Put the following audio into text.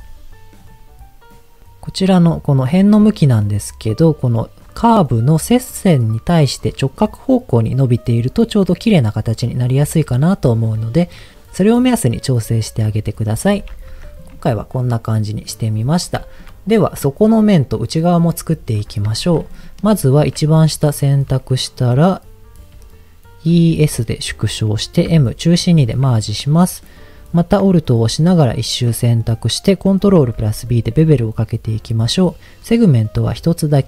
こちらのこの辺の向きなんですけど、このカーブの接線に対して直角方向に伸びているとちょうど綺麗な形になりやすいかなと思うので、それを目安に調整してあげてください。今回はこんな感じにしてみました。では底の面と内側も作っていきましょう。まずは一番下選択したら ES で縮小して M 中心2でマージします。また Alt を押しながら一周選択して Ctrl+B でベベルをかけていきましょう。セグメントは1つだけ